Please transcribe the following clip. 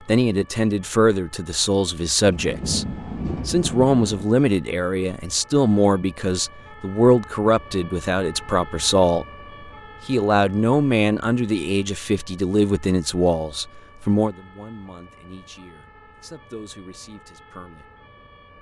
Then he had attended further to the souls of his subjects. Since Rome was of limited area, and still more because the world corrupted without its proper salt, he allowed no man under the age of 50 to live within its walls for more than 1 month in each year, except those who received his permit.